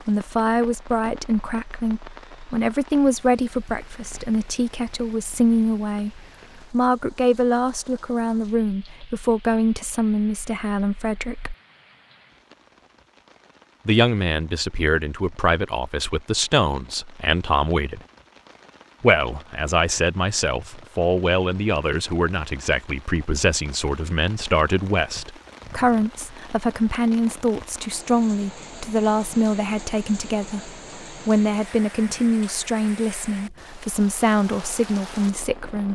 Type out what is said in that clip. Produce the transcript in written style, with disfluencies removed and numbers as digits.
when the fire was bright and crackling, when everything was ready for breakfast and the tea kettle was singing away, Margaret gave a last look around the room before going to summon Mr. Hale and Frederick. The young man disappeared into a private office with the Stones, and Tom waited. Well, as I said myself, Falwell and the others, who were not exactly prepossessing sort of men, started west. Currents of her companion's thoughts too strongly to the last meal they had taken together, when there had been a continual strained listening for some sound or signal from the sick room.